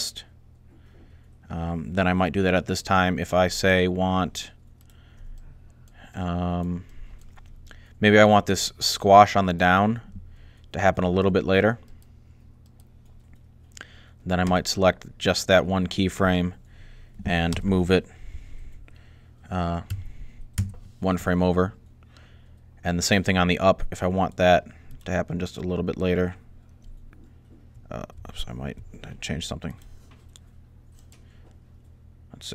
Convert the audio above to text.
then I might do that at this time. If I say want, maybe I want this squash on the down to happen a little bit later, then I might select just that one keyframe and move it one frame over. And the same thing on the up, if I want that to happen just a little bit later. Oops, I might change something.